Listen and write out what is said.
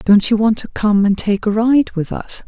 Don't you want to come and take a ride with us?